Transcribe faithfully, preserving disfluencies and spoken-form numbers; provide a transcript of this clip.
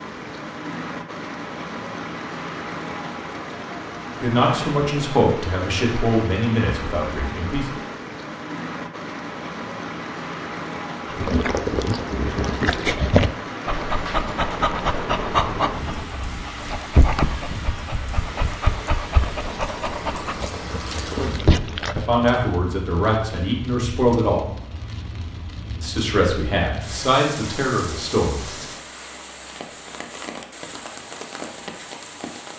Could not so much as hope to have a ship hold many minutes without breaking to pieces. I found afterwards that the rats had eaten or spoiled it all. It's just rest we had, besides the terror of the storm.